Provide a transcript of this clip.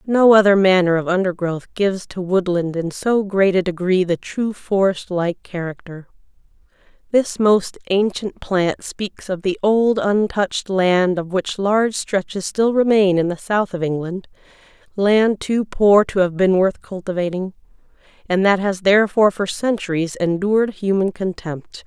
No other manner of undergrowth gives to woodland in so great a degree the true forest-like character. This most ancient plant speaks of the old untouched land of which large stretches still remain in the south of England, land too poor to have been worth cultivating, and that has therefore for centuries endured human contempt.